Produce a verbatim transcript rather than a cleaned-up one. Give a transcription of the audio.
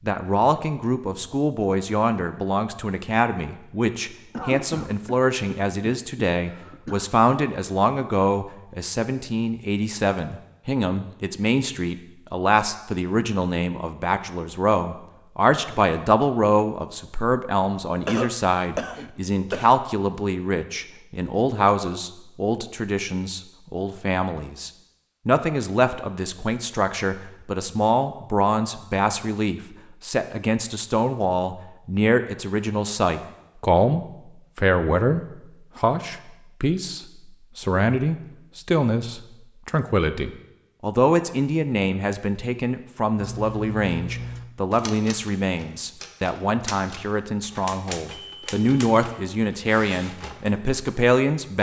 That rollicking group of schoolboys yonder belongs to an academy, which, handsome and flourishing as it is today, was founded as long ago as seventeen eighty-seven. Hingham, its main street, alas for the original name of Bachelor's Row, arched by a double row of superb elms on either side, is incalculably rich in old houses, old traditions, old families. Nothing is left of this quaint structure but a small bronze bas-relief set against a stone wall near its original site. Calm, fair weather, hush, peace, serenity, stillness, tranquility. Although its Indian name has been taken from this lovely range, the loveliness remains, that one-time Puritan stronghold. The New North is Unitarian, and Episcopalians,